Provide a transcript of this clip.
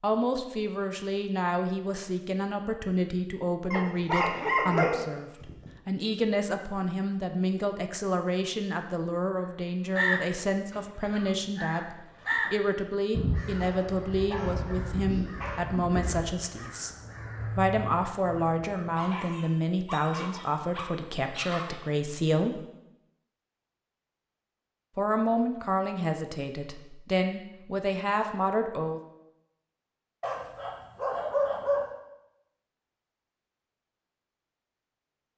Almost feverishly now he was seeking an opportunity to open and read it unobserved. An eagerness upon him that mingled exhilaration at the lure of danger with a sense of premonition that, irritably, inevitably was with him at moments such as these. Buy them off for a larger amount than the many thousands offered for the capture of the Grey Seal? For a moment Carling hesitated. Then, with a half-muttered oath,